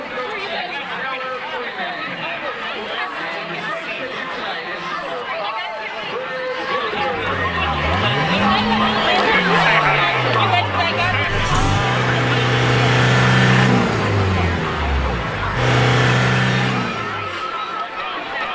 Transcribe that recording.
(no speech)